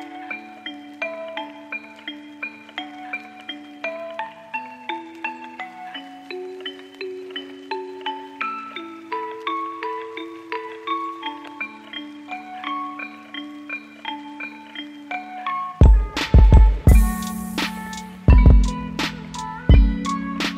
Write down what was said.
(no speech)